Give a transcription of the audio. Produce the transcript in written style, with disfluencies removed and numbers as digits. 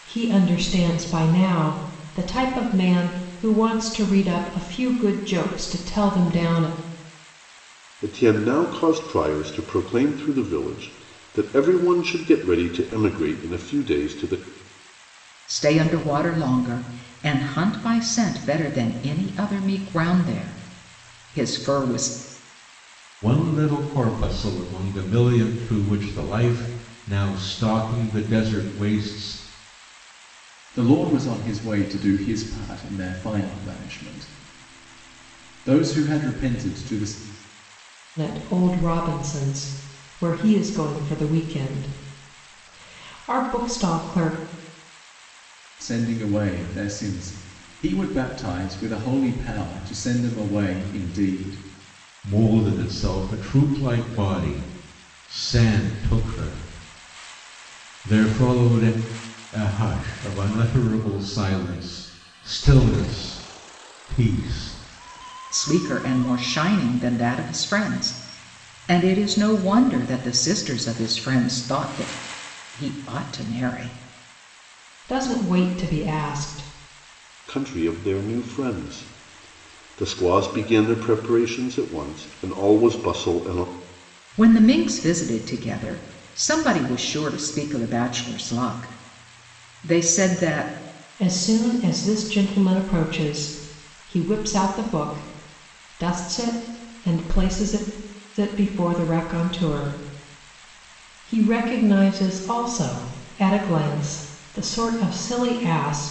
He understands by now the type of man who wants to read up a few good jokes to tell them down. Etienne now caused criers to proclaim through the village that everyone should get ready to emigrate in a few days to the stay underwater longer and hunt by scent better than any other meek ground there. His fur was one little corpuscle among the million through which the life now stalking the desert wastes. The Lord was on his way to do his part in their final banishment. Those who had repented to this at Old Robinson's, where he is going for the weekend. Our bookstall clerk sending away their sins. He would baptize with a holy power to send them away indeed. Mold in itself a troop-like body, sand took her. There followed a hush of unutterable silence, stillness, peace. Sleeker and more shining than that of his friends. And it is no wonder that the sisters of his friends thought that he ought to marry. Doesn't wait to be asked. Country of their new friends. The squaws began their preparations at once, and all was bustle and when the minks visited together, somebody was sure to speak of the bachelor's luck. They said that as soon as this gentleman approaches, he whips out the book, dusts it, and places it before the raconteur. He recognizes also, at a glance, the sort of silly ass